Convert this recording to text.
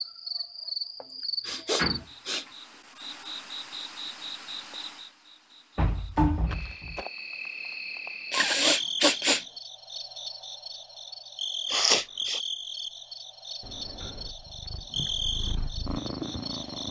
(no speech)